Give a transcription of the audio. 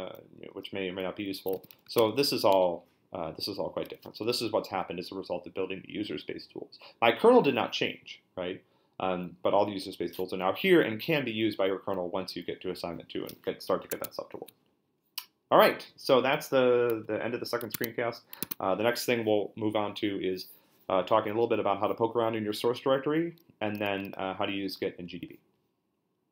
which may or may not be useful. So this is all quite different. So this is what's happened as a result of building the user space tools. My kernel did not change, right? But all the user space tools are now here and can be used by your kernel once you get to assignment 2 and start to get that stuff to work. All right, so that's the end of the second screencast. The next thing we'll move on to is talking a little bit about how to poke around in your source directory and then how to use Git and GDB.